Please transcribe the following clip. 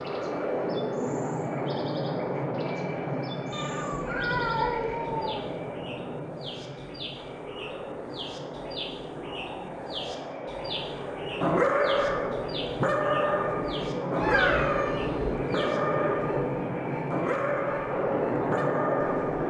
(no speech)